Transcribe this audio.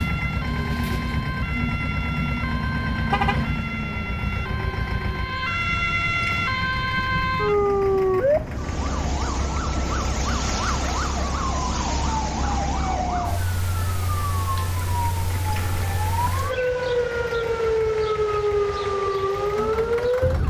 (no speech)